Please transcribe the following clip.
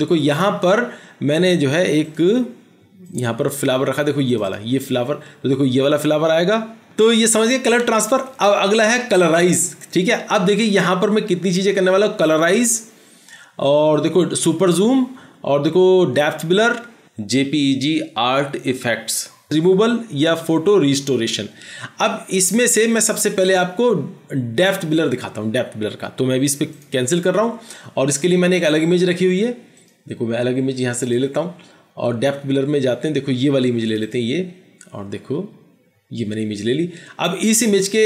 देखो यहाँ पर मैंने जो है एक यहाँ पर फ्लावर रखा, देखो ये वाला, ये फ्लावर, तो देखो ये वाला फ्लावर आएगा, तो ये समझिए कलर ट्रांसफर। अब अगला है कलराइज, ठीक है। अब देखिए यहाँ पर मैं कितनी चीज़ें करने वाला हूँ, कलराइज, और देखो सुपर जूम, और देखो depth blur, JPEG art effects, removal या फोटो रिस्टोरेशन। अब इसमें से मैं सबसे पहले आपको डेप्थ ब्लर दिखाता हूँ, डेप्थ ब्लर का। तो मैं भी इस पर कैंसिल कर रहा हूँ और इसके लिए मैंने एक अलग इमेज रखी हुई है। देखो मैं अलग इमेज यहाँ से ले लेता हूँ और डेप्थ ब्लर में जाते हैं। देखो ये वाली इमेज ले लेते हैं ये, और देखो ये मैंने इमेज ले ली। अब इस इमेज के